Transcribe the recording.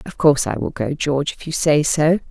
"Of course I will go, George, if you say so.